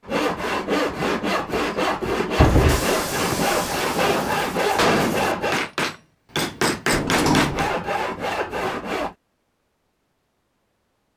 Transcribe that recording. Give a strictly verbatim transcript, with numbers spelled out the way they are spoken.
(no speech)